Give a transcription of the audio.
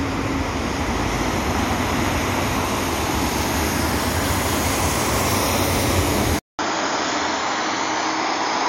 (no speech)